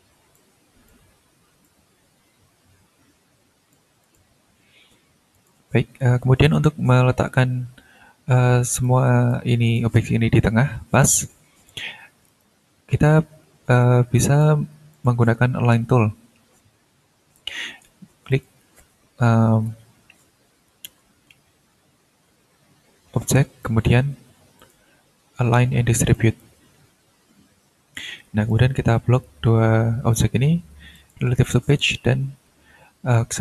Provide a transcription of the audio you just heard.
Baik, kemudian untuk meletakkan semua objek ini di tengah, pas, kita bisa menggunakan Align Tool. Klik objek, kemudian Align and Distribute. Nah, kemudian kita blok dua objek ini, Relative to Page dan